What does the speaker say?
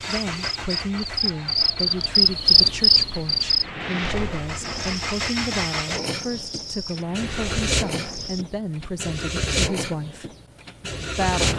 Then, quaking with fear, they retreated to the church porch, when Jabez, uncloaking the bottle, first took a long pull himself and then presented it to his wife. "Battle,"